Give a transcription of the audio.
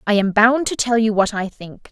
I am bound to tell you what I think.